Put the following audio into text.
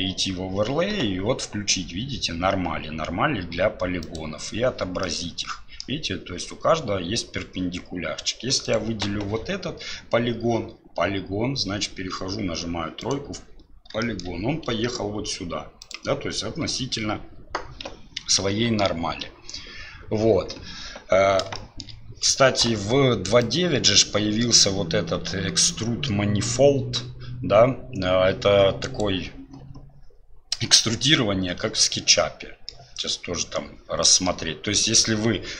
идти в оверлей и вот включить, видите, нормали для полигонов и отобразить их. Видите, то есть у каждого есть перпендикулярчик. Если я выделю вот этот полигон, значит перехожу, нажимаю тройку в полигон, он поехал вот сюда, да, то есть относительно своей нормали. Вот. Кстати, в 2.9 же появился вот этот Extrude Manifold, да, это такой экструдирование, как в SketchUp. Сейчас тоже там рассмотреть. То есть, если вы